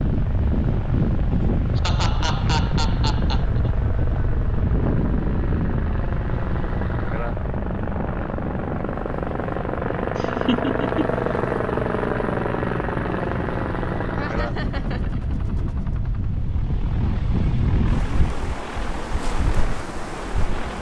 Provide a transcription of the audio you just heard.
(no speech)